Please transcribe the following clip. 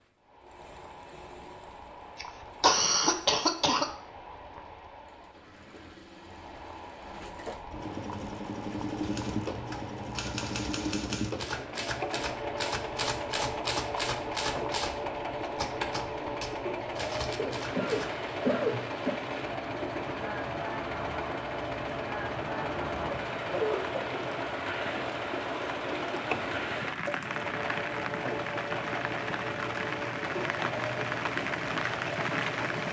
(no speech)